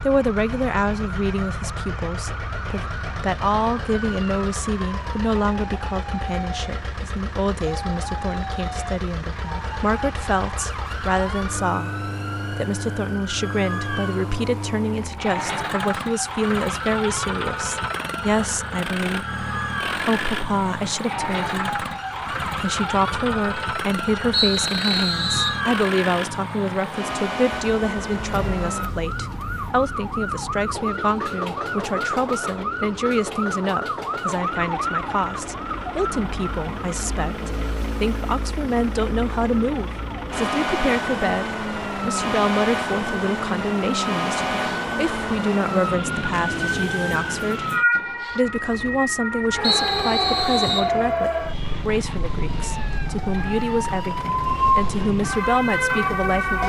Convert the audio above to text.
There were the regular hours of reading with his pupils, but that all giving and no receiving could no longer be called companionship, as in the old days when Mr. Thornton came to study under him. Margaret felt, rather than saw, that Mr. Thornton was chagrined by the repeated turning into jest of what he was feeling as very serious. "Yes, I believe. Oh, Papa, I should have told you." And she dropped her work and hid her face in her hands. "I believe I was talking with reference to a good deal that has been troubling us of late. I was thinking of the strikes we have gone through, which are troublesome and injurious things enough, as I am finding to my cost. Milton people, I suspect, think the Oxford men don't know how to move." As the three prepared for bed, Mr. Bell muttered forth a little condemnation on Mr. Bell. "If we do not reverence the past as you do in Oxford, it is because we want something which can supply to the present more directly. Raised from the Greeks, to whom beauty was everything, and to whom Mr. Bell might speak of a life of